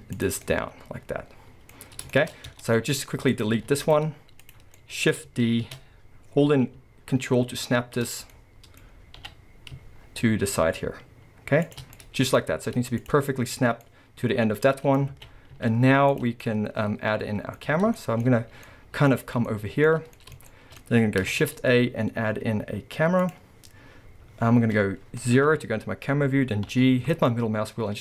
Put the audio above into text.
this down like that. Okay, so just quickly delete this one, Shift D, hold in Control to snap this to the side here. Okay, just like that. So it needs to be perfectly snapped to the end of that one. And now we can add in our camera. So I'm gonna kind of come over here. Then I'm gonna go Shift A and add in a camera. I'm gonna go 0 to go into my camera view, then G, hit my middle mouse wheel and